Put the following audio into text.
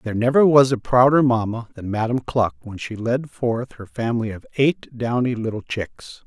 There never was a prouder mamma than Madam Cluck when she led forth her family of 8 downy little chicks.